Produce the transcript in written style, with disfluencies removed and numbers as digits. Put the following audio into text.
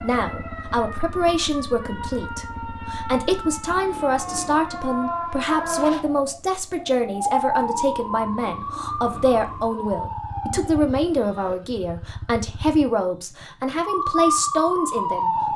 Now, our preparations were complete, and it was time for us to start upon perhaps one of the most desperate journeys ever undertaken by men of their own will. We took the remainder of our gear and heavy robes, and having placed stones in them,